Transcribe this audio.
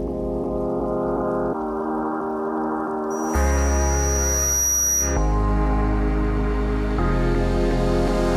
(no speech)